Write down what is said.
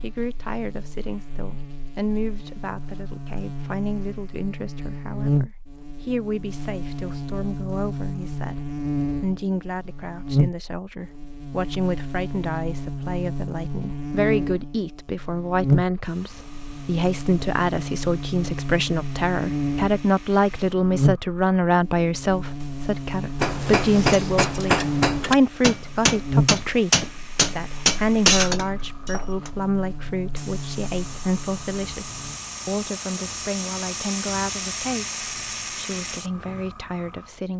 He grew tired of sitting still, and moved about the little cave, finding little to interest her, however. "Here we be safe till storm go over," he said, and Jean gladly crouched in the shelter, watching with frightened eyes the play of the lightning. "Very good eat before white man comes," he hastened to add as he saw Jean's expression of terror. "Kadok not like little Missa to run around by herself," said Kadok. But Jean said willfully, "Fine fruit, got it top of tree," she said, handing her a large purple plum-like fruit, which she ate and thought delicious. "Water from the spring while I can go out of the cave." She was getting very tired of sitting